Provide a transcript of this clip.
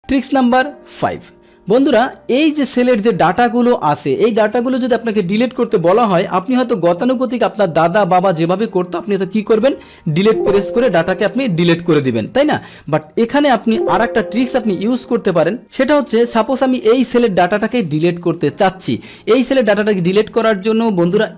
Tricks number 5 বন্ধুরা, এই যে সেলের যে ডাটাগুলো আছে এই ডাটাগুলো যদি আপনাকে ডিলিট করতে বলা হয়, আপনি হয়তো গতানুগতিক আপনার দাদা বাবা যেভাবে করতো আপনি হয়তো কি করবেন, ডিলিট প্রেস করে ডাটাকে আপনি ডিলিট করে দিবেন, তাই না? বাট এখানে আপনি আরেকটা ট্রিক্স আপনি ইউজ করতে পারেন, সেটা হচ্ছে সাপোজ আমি এই সেলের ডাটাটাকে ডিলিট করতে চাচ্ছি। এই সেলের ডাটাটাকে ডিলিট করার জন্য বন্ধুরা